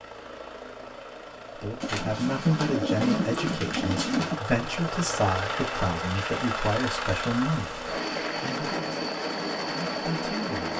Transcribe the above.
Those who have nothing but a general education venture to solve the problems that require special knowledge, and which exist continually